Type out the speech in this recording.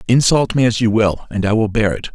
Insult me as you will, and I will bear it.